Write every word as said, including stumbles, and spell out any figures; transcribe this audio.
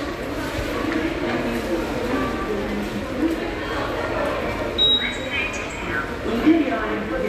(no speech)